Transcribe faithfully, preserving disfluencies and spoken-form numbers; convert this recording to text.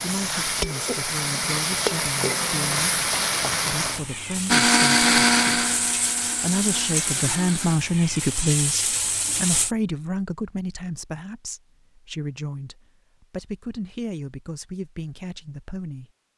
Small customers that were in a global shadow experience. That's for the friendly sympathy. Another shake of the hand, Marchioness, if you please. I'm afraid you've rung a good many times, perhaps, she rejoined. But we couldn't hear you because we've been catching the pony.